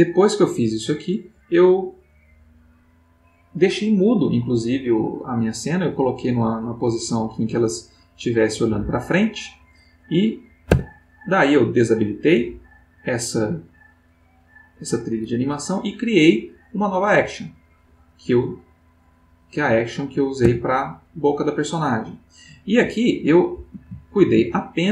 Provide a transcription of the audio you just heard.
Depois que eu fiz isso aqui, eu deixei mudo, inclusive, a minha cena. Eu coloquei numa posição em que elas estivessem olhando para frente. E daí eu desabilitei essa trilha de animação e criei uma nova action, que é a action que eu usei para a boca da personagem. E aqui eu cuidei apenas